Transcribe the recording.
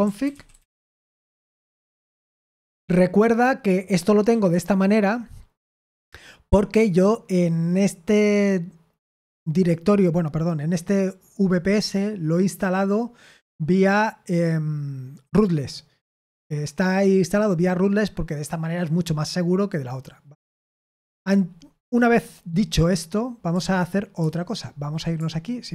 config. Recuerda que esto lo tengo de esta manera porque yo en este directorio, bueno, perdón, en este VPS lo he instalado vía rootless. Está instalado vía rootless porque de esta manera es mucho más seguro que de la otra. Una vez dicho esto, vamos a hacer otra cosa. Vamos a irnos aquí.